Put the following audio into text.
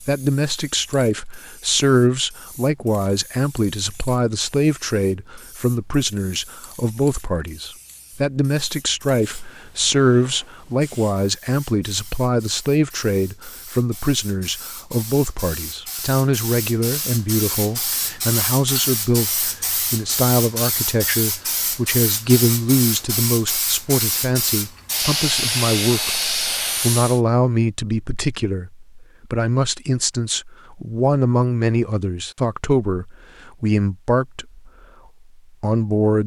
That domestic strife serves likewise amply to supply the slave trade from the prisoners of both parties. That domestic strife serves likewise amply to supply the slave trade from the prisoners of both parties. The town is regular and beautiful, and the houses are built in a style of architecture which has given loose to the most sportive fancy. The compass of my work will not allow me to be particular, but I must instance one among many others. In October, we embarked on board